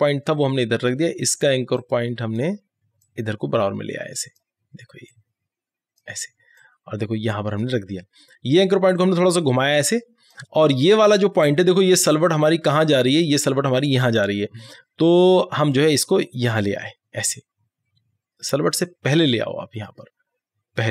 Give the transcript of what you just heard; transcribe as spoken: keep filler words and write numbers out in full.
Point था वो हमने इधर रख दिया, इसका एंकर पॉइंट हमने इधर को बराबर में ले आया ऐसे, देखो ये ऐसे, और देखो यहाँ पर हमने रख दिया। ये एंकर पॉइंट को हमने थोड़ा सा घुमाया ऐसे, और ये वाला जो पॉइंट है देखो ये सलवट हमारी कहाँ जा रही है, ये सलवट हमारी यहाँ जा रही है, तो हम जो है इसको यहाँ ले आए ऐसे, सलवट से पहले ले आओ आप यहाँ पर,